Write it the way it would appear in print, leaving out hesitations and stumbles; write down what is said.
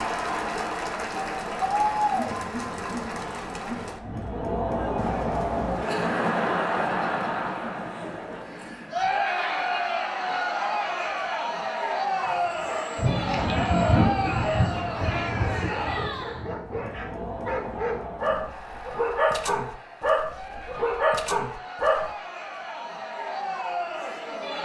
(no speech)